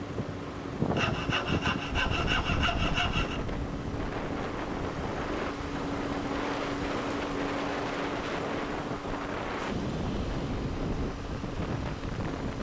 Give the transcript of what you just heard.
(no speech)